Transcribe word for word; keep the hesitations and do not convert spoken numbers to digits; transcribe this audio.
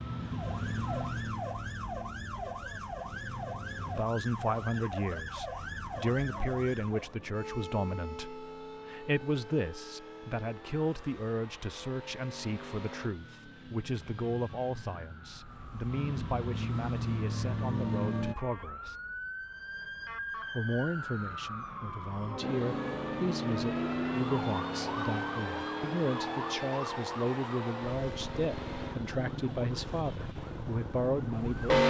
one thousand five hundred years, during the period in which the Church was dominant. It was this that had killed the urge to search and seek for the truth, which is the goal of all science, the means by which humanity is set on the road to progress. For more information or to volunteer, please visit LibriVox dot org. Ignorant that Charles was loaded with a large debt contracted by his father, who had borrowed money both